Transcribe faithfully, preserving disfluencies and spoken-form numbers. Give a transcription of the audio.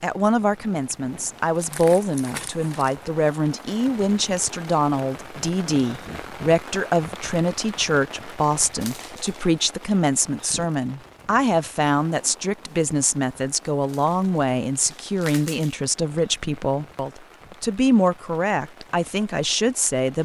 At one of our commencements, I was bold enough to invite the Reverend E. Winchester Donald, D D, rector of Trinity Church, Boston, to preach the commencement sermon. I have found that strict business methods go a long way in securing the interest of rich people. To be more correct, I think I should say the